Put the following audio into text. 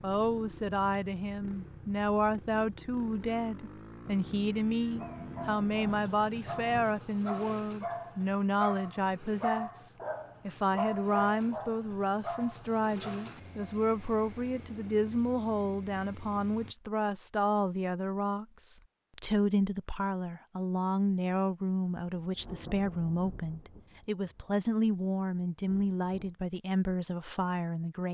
"Oh," said I to him, "now art thou too dead." And he to me, "How may my body fare up in the world? No knowledge I possess. If I had rhymes both rough and stridulous, as were appropriate to the dismal hole down upon which thrust all the other rocks." Towed into the parlor, a long, narrow room out of which the spare room opened. It was pleasantly warm and dimly lighted by the embers of a fire in the grate.